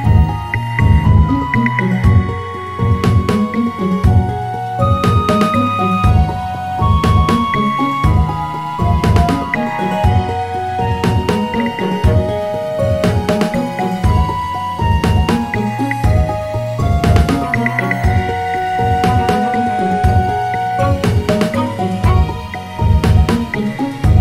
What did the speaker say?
(no speech)